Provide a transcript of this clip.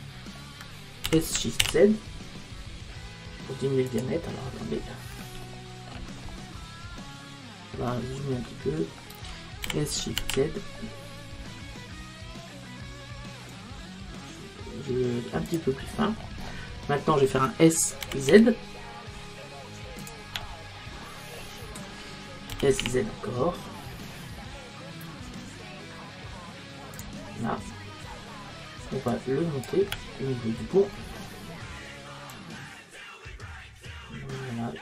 S6Z. Continuer le diamètre, alors attendez. On va zoomer un petit peu. S6Z. Un petit peu plus fin. Maintenant je vais faire un SZ. SZ encore. Là. On va le monter au niveau du pont. Voilà,